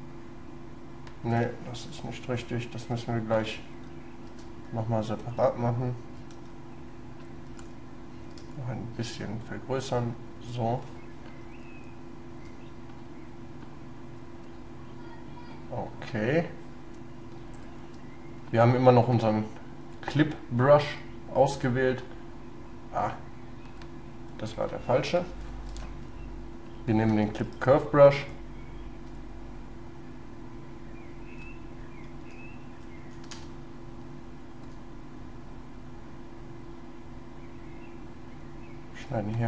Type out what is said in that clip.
Ne, das ist nicht richtig. Das müssen wir gleich nochmal separat machen. Noch ein bisschen vergrößern. So. Okay. Wir haben immer noch unseren Clip Brush ausgewählt. Ah, das war der falsche. Wir nehmen den Clip Curve Brush. Schneiden hier